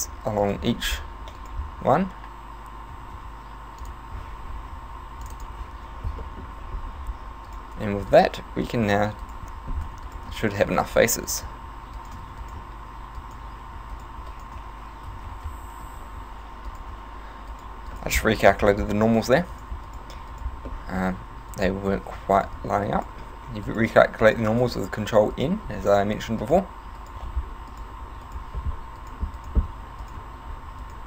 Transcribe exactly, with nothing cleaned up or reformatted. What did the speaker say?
along each one. And with that, we can now should have enough faces. I just recalculated the normals there. Um, they weren't quite lining up. You recalculate the normals with Control N, as I mentioned before.